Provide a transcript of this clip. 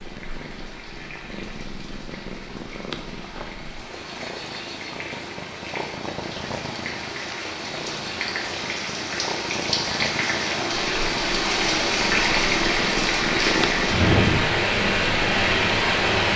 (no speech)